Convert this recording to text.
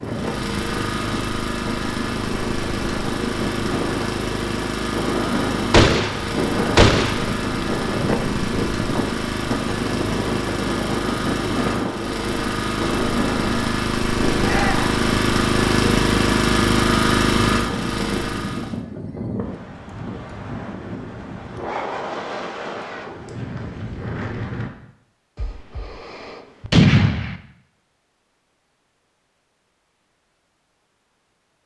(no speech)